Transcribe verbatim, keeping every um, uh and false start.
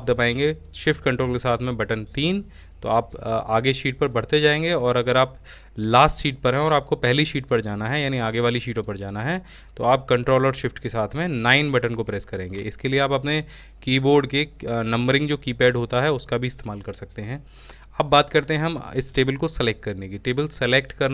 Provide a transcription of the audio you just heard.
दबाएंगे shift control के साथ में बटन तीन तो आप आगे शीट पर बढ़ते जाएंगे, और अगर आप लास्ट शीट पर हैं और आपको पहली शीट पर जाना है यानी आगे वाली शीटों पर जाना है तो आप कंट्रोल और शिफ्ट के साथ में नाइन बटन को प्रेस करेंगे। इसके लिए आप अपने कीबोर्ड के नंबरिंग जो कीपैड होता है उसका भी इस्तेमाल कर सकते हैं। अब बात करते हैं हम इस टेबल को सेलेक्ट करने की। टेबल सेलेक्ट करना